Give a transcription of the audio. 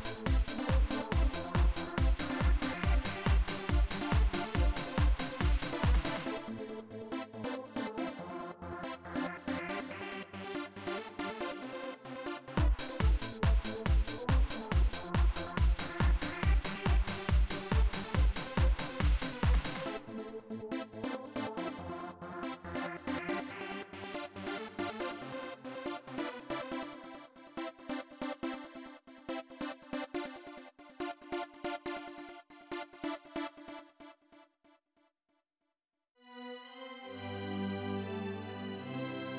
(no speech)